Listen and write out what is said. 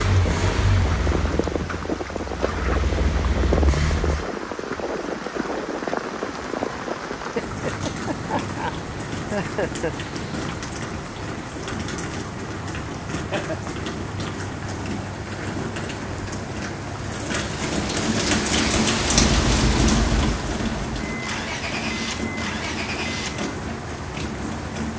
(no speech)